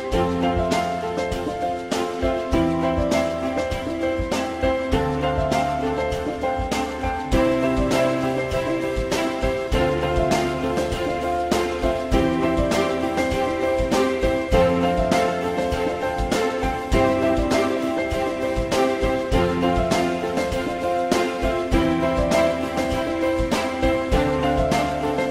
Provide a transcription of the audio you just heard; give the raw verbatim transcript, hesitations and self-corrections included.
(no speech)